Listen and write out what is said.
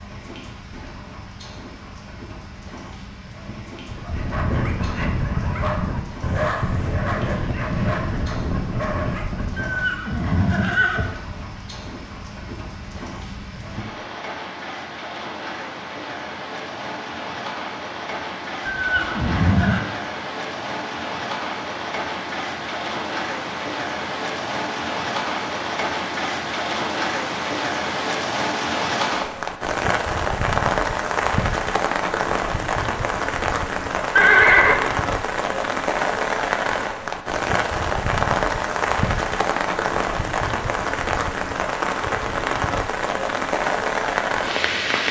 (no speech)